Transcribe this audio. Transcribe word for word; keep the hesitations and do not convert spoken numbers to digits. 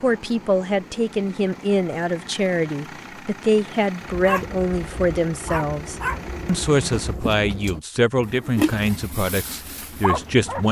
Poor people had taken him in out of charity, but they had bread only for themselves. One source of supply yields several different kinds of products. There is just one